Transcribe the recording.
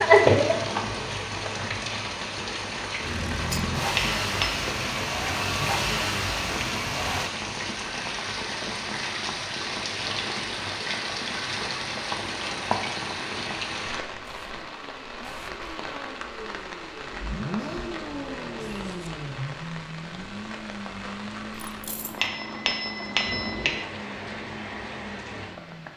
(no speech)